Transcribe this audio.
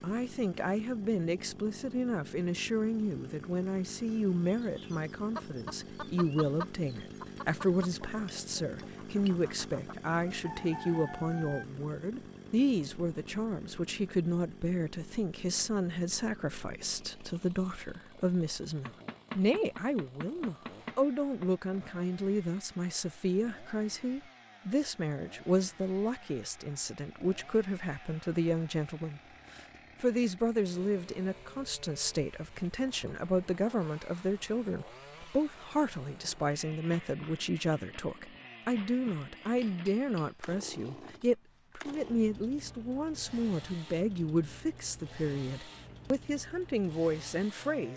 I think I have been explicit enough in assuring you that when I see you merit my confidence, you will obtain it. After what is past, sir, can you expect I should take you upon your word?" These were the charms which he could not bear to think his son had sacrificed to the daughter of Mrs. Miller. "Nay, I will not." "Oh, don't look unkindly thus, my Sophia," cries he. This marriage was the luckiest incident which could have happened to the young gentleman, for these brothers lived in a constant state of contention about the government of their children, both heartily despising the method which each other took. I dare not press you, yet permit me at least once more to beg you would fix the period. With his hunting voice and phrase